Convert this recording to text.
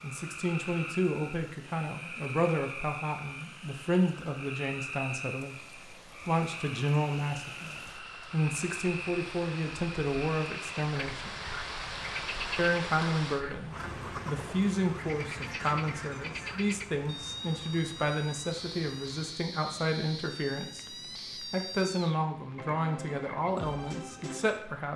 In 1622, Ope Kekano, a brother of Powhatan, the friend of the Jamestown settlement, launched a general massacre, and in 1644 he attempted a war of extermination. Sharing common burden, the fusing force of common service, these things, introduced by the necessity of resisting outside interference, act as an amalgam, drawing together all elements, except perhaps